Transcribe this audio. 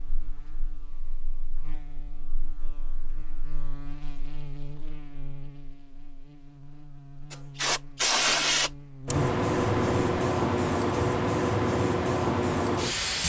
(no speech)